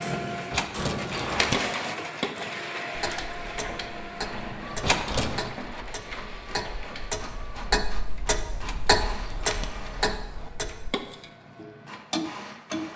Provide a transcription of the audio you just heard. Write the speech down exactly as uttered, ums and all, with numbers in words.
(no speech)